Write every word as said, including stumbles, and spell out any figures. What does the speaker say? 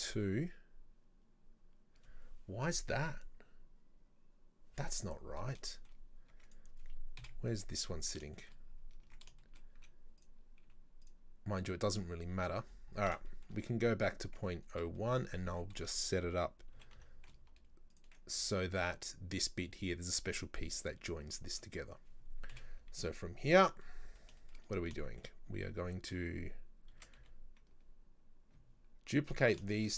two. Why is that? That's not right. Where's this one sitting? Mind you, it doesn't really matter. All right, we can go back to zero point zero one and I'll just set it up so that this bit here, there's a special piece that joins this together. So from here, what are we doing? We are going to duplicate these